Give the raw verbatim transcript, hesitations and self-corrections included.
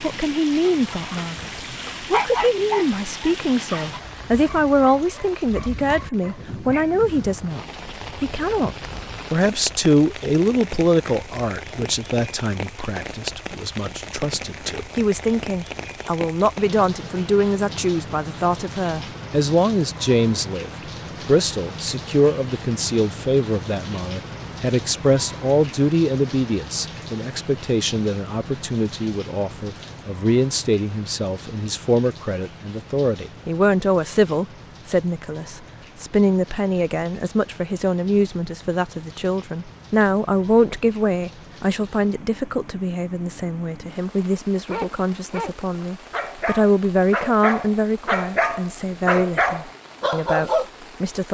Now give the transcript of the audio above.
What can he mean, thought Margaret. What could he mean by speaking so, as if I were always thinking that he cared for me, when I know he does not? He cannot. Perhaps, too, a little political art, which at that time he practiced, was much trusted to. He was thinking, I will not be daunted from doing as I choose by the thought of her. As long as James lived, Bristol, secure of the concealed favour of that monarch, had expressed all duty and obedience, in expectation that an opportunity would offer of reinstating himself in his former credit and authority. He weren't o'er civil, said Nicholas, spinning the penny again, as much for his own amusement as for that of the children. Now I won't give way. I shall find it difficult to behave in the same way to him, with this miserable consciousness upon me. But I will be very calm and very quiet, and say very little. About Mister